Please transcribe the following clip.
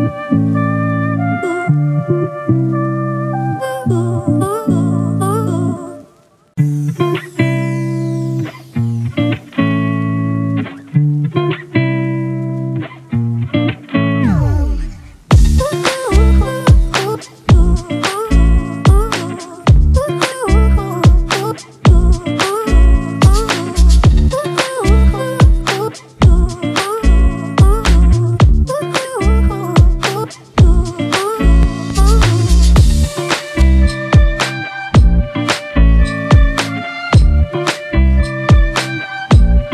(no speech)